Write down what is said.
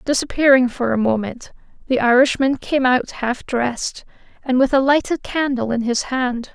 Disappearing for a moment, the Irishman came out half-dressed, and with a lighted candle in his hand.